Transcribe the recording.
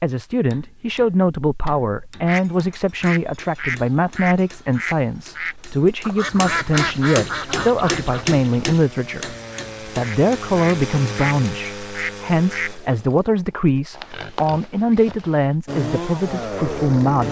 As a student, he showed notable power and was exceptionally attracted by mathematics and science, to which he gives much attention yet still occupied mainly in literature. That their color becomes brownish. Hence, as the waters decrease, on inundated lands is deposited fruitful mud,